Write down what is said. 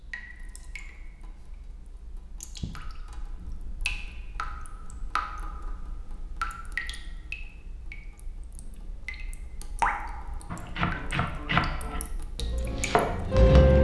(no speech)